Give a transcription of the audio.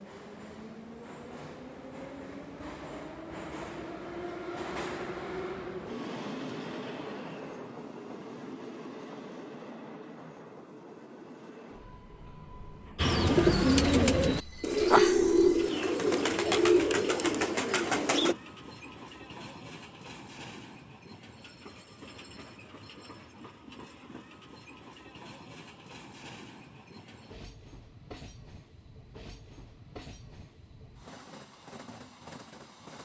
(no speech)